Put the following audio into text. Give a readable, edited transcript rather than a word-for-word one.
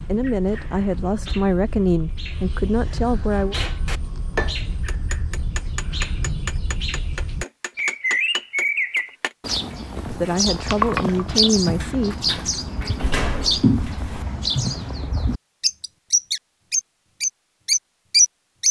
In a minute I had lost my reckoning and could not tell where I was. That I had trouble in retaining my seat.